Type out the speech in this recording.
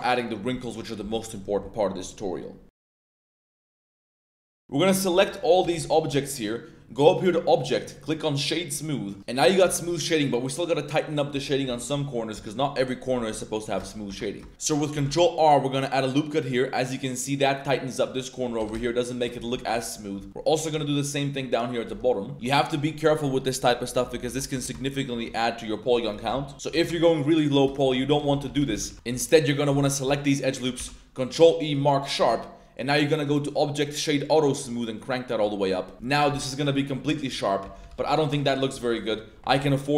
adding the wrinkles, which are the most important part of this tutorial. We're going to select all these objects here, go up here to object, click on shade smooth, and now you got smooth shading, but we still got to tighten up the shading on some corners because not every corner is supposed to have smooth shading. So with Control R, we're going to add a loop cut here. As you can see, that tightens up this corner over here, doesn't make it look as smooth. We're also going to do the same thing down here at the bottom. You have to be careful with this type of stuff because this can significantly add to your polygon count. So if you're going really low poly, you don't want to do this. Instead, you're going to want to select these edge loops, Control E, mark sharp, and now you're going to go to Object, Shade, Auto Smooth and crank that all the way up. Now this is going to be completely sharp, but I don't think that looks very good. I can afford